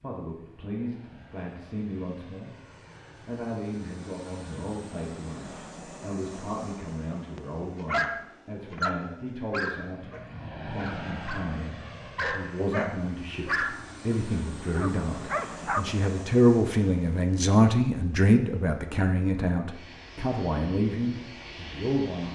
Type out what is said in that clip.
Father looked pleased, glad to see me once more, and Arlene had got on her old faithful and was partly come round to her old life. As for Dan, he told us out it wasn't going to shift. Everything was very dark, and she had a terrible feeling of anxiety and dread about the carrying it out. Cut away and leave him, the old one